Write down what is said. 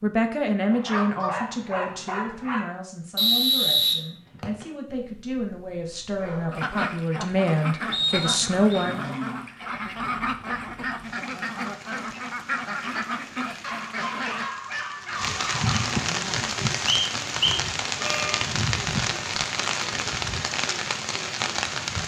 Rebecca and Emma Jane offered to go 2 or 3 miles in some one direction and see what they could do in the way of stirring up a popular demand for the Snow White.